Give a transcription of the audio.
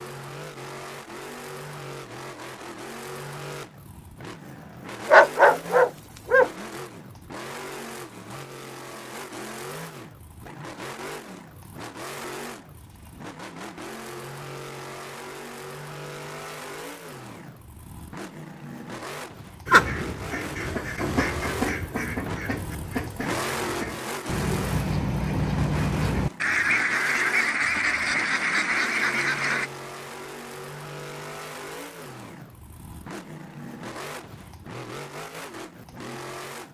(no speech)